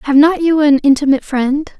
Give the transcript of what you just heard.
Have not you an intimate friend?